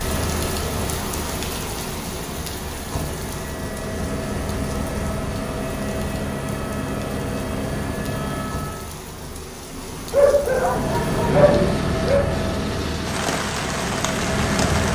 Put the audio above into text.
(no speech)